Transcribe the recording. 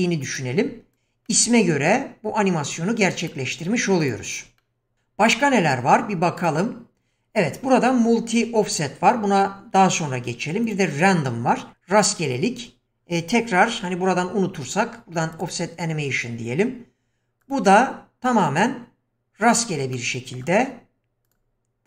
düşünelim. İsme göre bu animasyonu gerçekleştirmiş oluyoruz. Başka neler var? Bir bakalım. Evet, burada multi offset var. Buna daha sonra geçelim. Bir de random var. Rastgelelik. Tekrar hani buradan unutursak buradan offset animation diyelim. Bu da tamamen rastgele bir şekilde